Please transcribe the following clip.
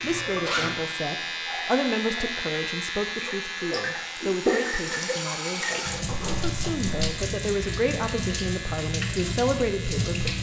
This great example set, other members took courage and spoke the truth freely, though with great patience and moderation. It was soon, though, but that there was a great opposition in the Parliament to a celebrated paper